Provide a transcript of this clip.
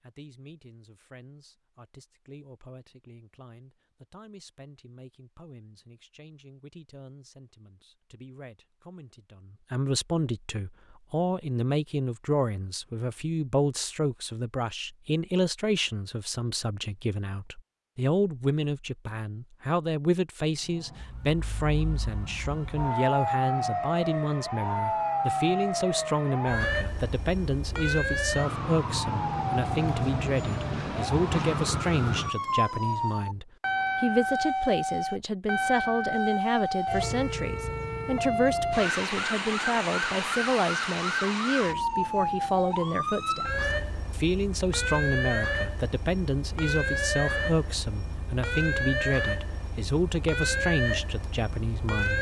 At these meetings of friends, artistically or poetically inclined, the time is spent in making poems and exchanging witty turns sentiments, to be read, commented on, and responded to, or in the making of drawings with a few bold strokes of the brush in illustrations of some subject given out. The old women of Japan, how their withered faces, bent frames, and shrunken yellow hands abide in one's memory. The feeling so strong in America that dependence is of itself irksome and a thing to be dreaded is altogether strange to the Japanese mind. He visited places which had been settled and inhabited for centuries, and traversed places which had been traveled by civilized men for years before he followed in their footsteps. Feeling so strong in America that dependence is of itself irksome and a thing to be dreaded is altogether strange to the Japanese mind.